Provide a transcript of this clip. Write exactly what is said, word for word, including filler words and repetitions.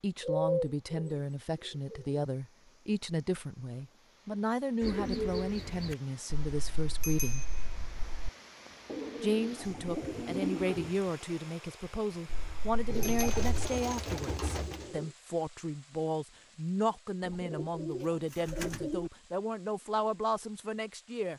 Each longed to be tender and affectionate to the other, each in a different way, but neither knew how to throw any tenderness into this first greeting. James, who took at any rate a year or two to make his proposal, wanted to be married the next day afterwards. Them fortry balls, knocking them in among the rhododendrons as though there weren't no flower blossoms for next year.